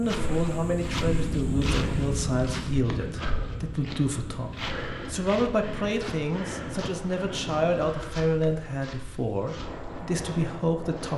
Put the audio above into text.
On the phone, how many treasures the roots and hillsides yielded. That would do for Tom. Surrounded by prey things, such as never child out of fairyland had before, it is to be hoped that Tom